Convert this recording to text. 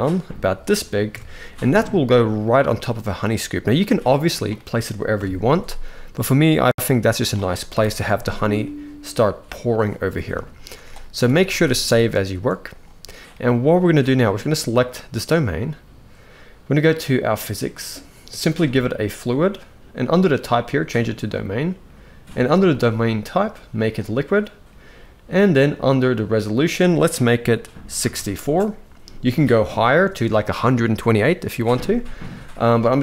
about this big, and that will go right on top of a honey scoop. Now you can obviously place it wherever you want, but for me, I think that's just a nice place to have the honey start pouring over here. So make sure to save as you work. And what we're going to do now, we're going to select this domain. We're going to go to our physics, simply give it a fluid, and under the type here, change it to domain. And under the domain type, make it liquid. And then under the resolution, let's make it 64. You can go higher to like 128 if you want to, but I'm